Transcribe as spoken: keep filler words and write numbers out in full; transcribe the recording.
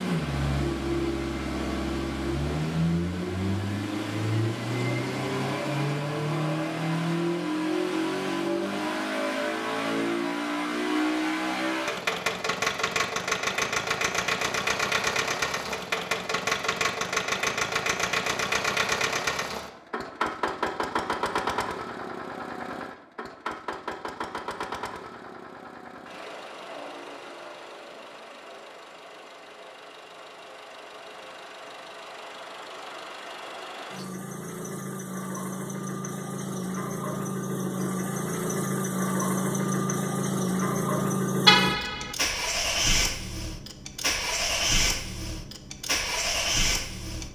(no speech)